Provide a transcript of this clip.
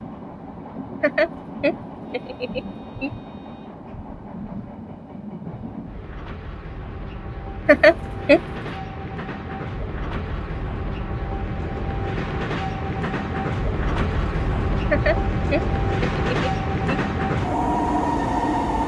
(no speech)